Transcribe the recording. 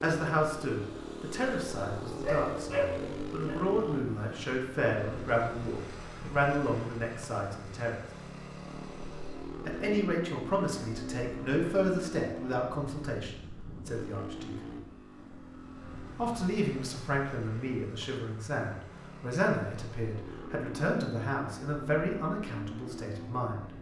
As the house stood, the terrace side was the dark side, but the broad moonlight showed fair on the gravel walk that ran along the next side of the terrace. At any rate, you'll promise me to take no further step without consultation, said the Archduke. After leaving Mr. Franklin and me at the Shivering Sand, Rosanna, it appeared, had returned to the house in a very unaccountable state of mind.